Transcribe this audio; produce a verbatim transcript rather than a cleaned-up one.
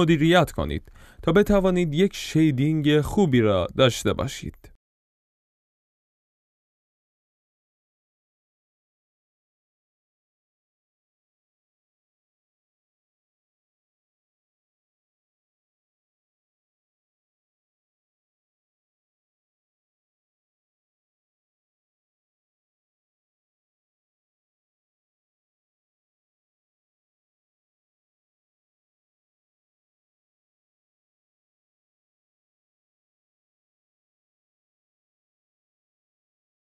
مدیریت کنید تا بتوانید یک شیدینگ خوبی را داشته باشید.